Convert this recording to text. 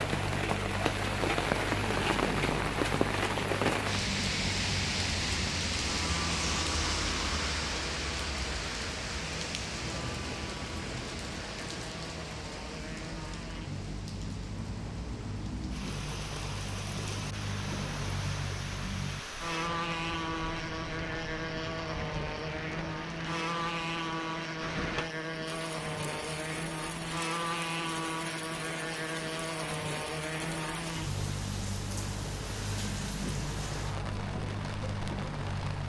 (no speech)